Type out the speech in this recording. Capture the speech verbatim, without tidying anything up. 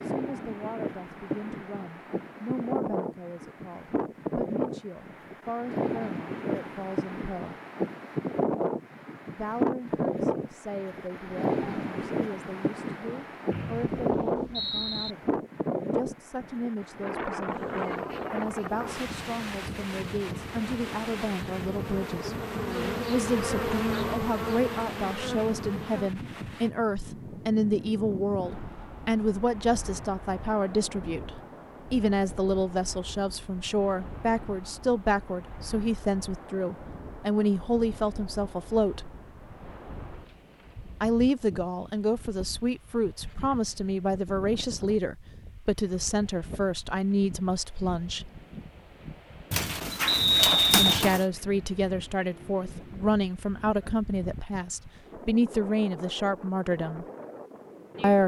Soon as the water doth begin to run, no more Bannaco is it called, but Minchiel, far as the Fairmont, where it falls in Pearl. Valor and courtesy say if they dwell continuously as they used to do, or if they wholly have gone out again. Just such an image those presented there, and as about such strongholds from their gates unto the outer bank are little bridges. Wisdom supreme, oh how great art thou showest in heaven, in earth, and in the evil world, and with what justice doth thy power distribute. Even as the little vessel shoves from shore, backward, still backward, so he thence withdrew, and when he wholly felt himself afloat, I leave the gall and go for the sweet fruits promised to me by the voracious leader, but to the centre first I needs must plunge. And shadows three together started forth, running from out a company that passed, beneath the reign of the sharp martyrdom.